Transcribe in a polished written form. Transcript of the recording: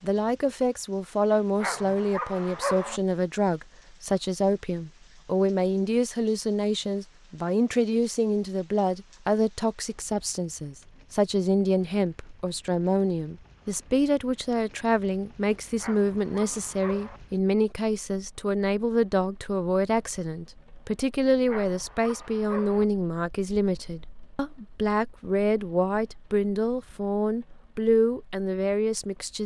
The like effects will follow more slowly upon the absorption of a drug, such as opium, or we may induce hallucinations by introducing into the blood other toxic substances, such as Indian hemp or stramonium. The speed at which they are traveling makes this movement necessary in many cases to enable the dog to avoid accident, particularly where the space beyond the winning mark is limited. Black, red, white, brindle, fawn, blue, and the various mixtures